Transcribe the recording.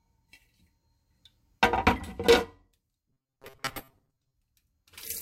(no speech)